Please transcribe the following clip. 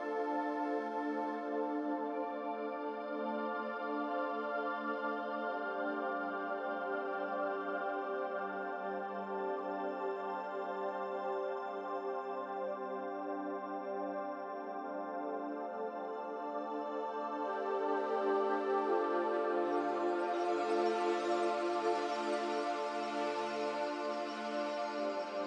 (no speech)